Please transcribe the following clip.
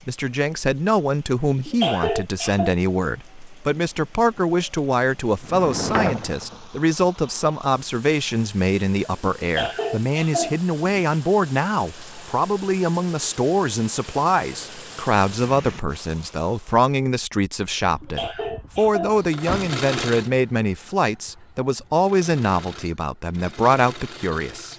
Mr. Jenks had no one to whom he wanted to send any word. But Mr. Parker wished to wire to a fellow scientist the result of some observations made in the upper air. "The man is hidden away on board now, probably among the stores and supplies." Crowds of other persons, though, thronging the streets of Shopton. For though the young inventor had made many flights, there was always a novelty about them that brought out the curious.